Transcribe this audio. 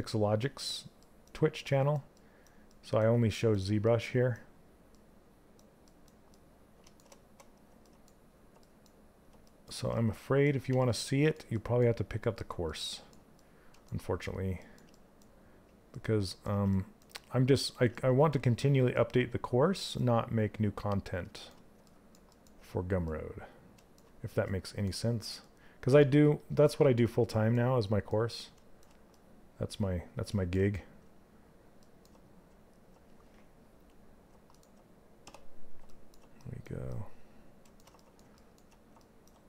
Pixelogic's Twitch channel. So I only show ZBrush here. So I'm afraid if you want to see it, you probably have to pick up the course, unfortunately, because I want to continually update the course, not make new content for Gumroad, if that makes any sense. Because that's what I do full time now, is my course. That's my gig. There we go.